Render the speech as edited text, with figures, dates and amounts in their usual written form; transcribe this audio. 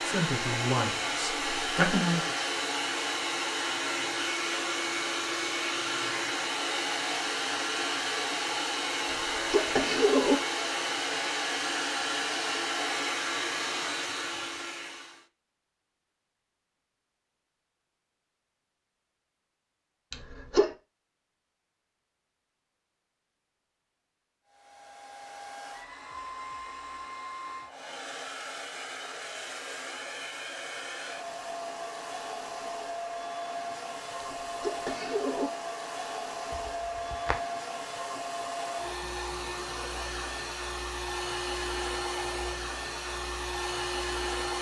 Sympathy Wires. Recommend